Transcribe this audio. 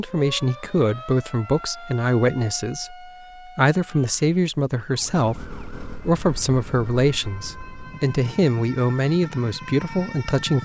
information he could, both from books and eyewitnesses, either from the Saviour's mother herself, or from some of her relations, and to him we owe many of the most beautiful and touching